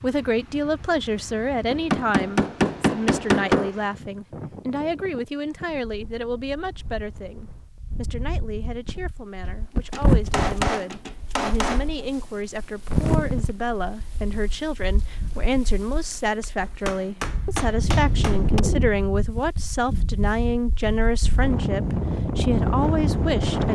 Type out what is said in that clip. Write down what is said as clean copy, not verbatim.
"With a great deal of pleasure, sir, at any time," said Mr. Knightley, laughing. "And I agree with you entirely that it will be a much better thing." Mr. Knightley had a cheerful manner, which always did him good, and his many inquiries after poor Isabella and her children were answered most satisfactorily. Satisfaction in considering with what self-denying, generous friendship she had always wished and